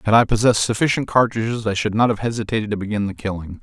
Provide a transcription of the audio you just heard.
Had I possessed sufficient cartridges, I should not have hesitated to begin the killing.